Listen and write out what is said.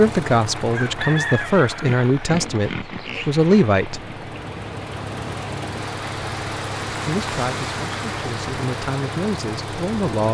of the Gospel, which comes the first in our New Testament, was a Levite. And this tribe was specially chosen in the time of Moses, when the law